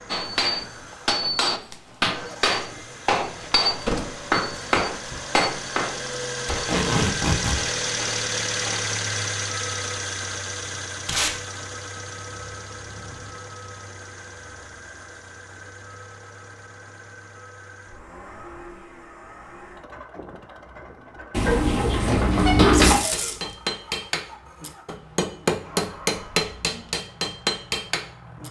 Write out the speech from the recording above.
(no speech)